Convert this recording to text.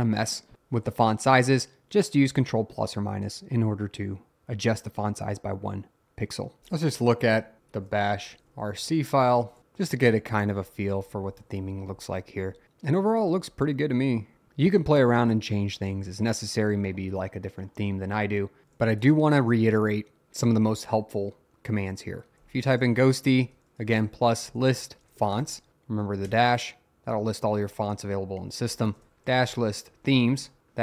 mess with the font sizes, just use Control plus or minus in order to adjust the font size by 1 pixel. Let's just look at the bash RC file just to get a kind of a feel for what the theming looks like here. And overall, it looks pretty good to me. You can play around and change things as necessary, maybe you like a different theme than I do, but I do want to reiterate some of the most helpful commands here. If you type in Ghosty, again, plus list fonts, remember the dash, that'll list all your fonts available in the system. Dash list themes,